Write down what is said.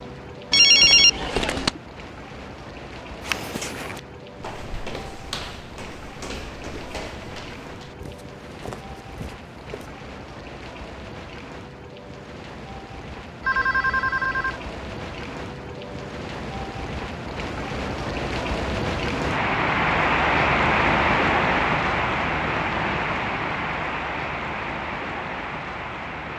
(no speech)